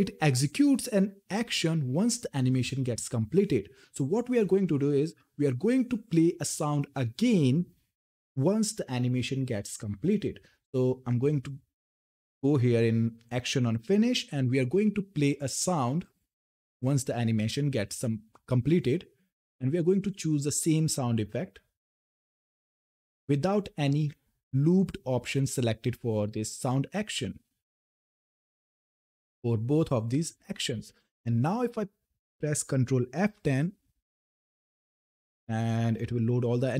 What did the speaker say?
it executes an action once the animation gets completed. So what we are going to do is we are going to play a sound again once the animation gets completed. So I'm going to go here in action on finish, and we are going to play a sound once the animation gets completed, and we are going to choose the same sound effect without any looped option selected for this sound action for both of these actions. And now if I press Ctrl F10, and it will load all the